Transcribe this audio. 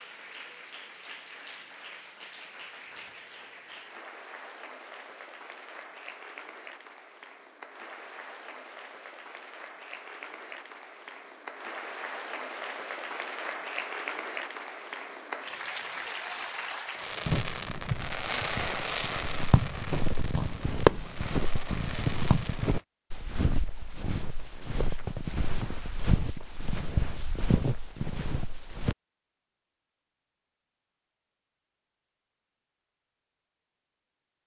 (no speech)